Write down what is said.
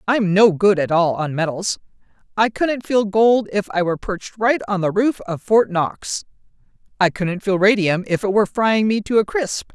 I'm no good at all on metals. I couldn't feel gold if I were perched right on the roof of Fort Knox. I couldn't feel radium if it were frying me to a crisp.